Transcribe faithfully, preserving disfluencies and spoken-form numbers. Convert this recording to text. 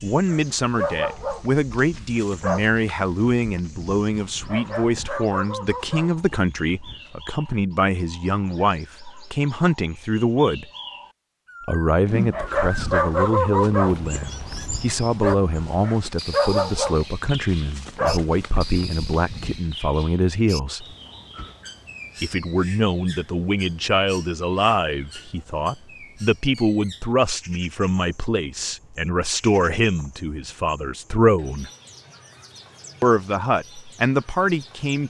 One midsummer day, with a great deal of merry hallooing and blowing of sweet-voiced horns, the king of the country, accompanied by his young wife, came hunting through the wood. Arriving at the crest of a little hill in the woodland, he saw below him, almost at the foot of the slope, a countryman with a white puppy and a black kitten following at his heels. "If it were known that the winged child is alive," he thought, "the people would thrust me from my place and restore him to his father's throne." Of the hut, and the party came